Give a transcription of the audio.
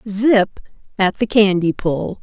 Zip at the candy pull.